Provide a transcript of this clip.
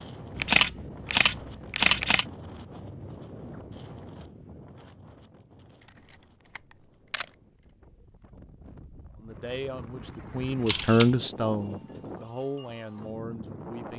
On the day on which the queen was turned to stone, the whole land mourns with weeping